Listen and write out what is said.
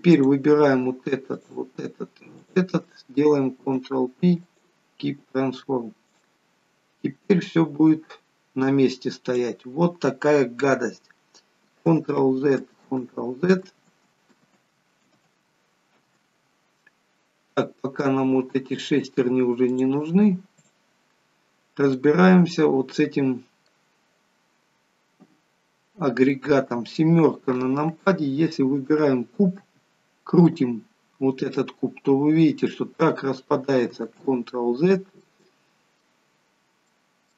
Теперь выбираем вот этот, делаем Ctrl-P, Keep Transform. Теперь все будет на месте стоять. Вот такая гадость. Ctrl-Z, Ctrl-Z. Так, пока нам вот эти шестерни уже не нужны. Разбираемся вот с этим агрегатом. Семерка на нампаде. Если выбираем куб, крутим вот этот куб, то вы видите, что так распадается. Ctrl-Z.